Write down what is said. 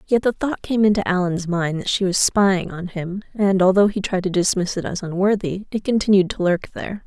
Yet the thought came into Alan's mind that she was spying on him, and although he tried to dismiss it as unworthy, it continued to lurk there.